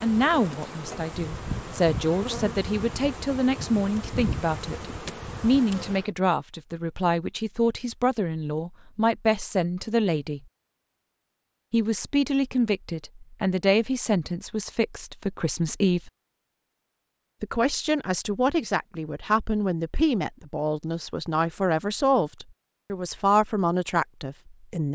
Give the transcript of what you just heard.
"And now what must I do?" Sir George said that he would take till the next morning to think about it, meaning to make a draft of the reply which he thought his brother in law might best send to the lady. He was speedily convicted, and the day of his sentence was fixed for Christmas Eve. The question as to what exactly would happen when the pea met the baldness was now forever solved. It was far from unattractive in